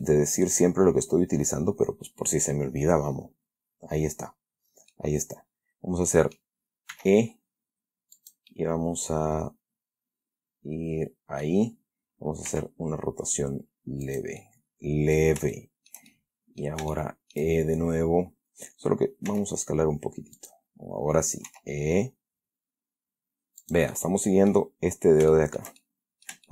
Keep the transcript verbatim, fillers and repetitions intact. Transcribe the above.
de decir siempre lo que estoy utilizando, pero pues por si se me olvida, vamos. Ahí está. Ahí está. Vamos a hacer E. Y vamos a ir ahí. Vamos a hacer una rotación leve. Leve. Y ahora E de nuevo. Solo que vamos a escalar un poquitito. Ahora sí. E. Vea, estamos siguiendo este dedo de acá.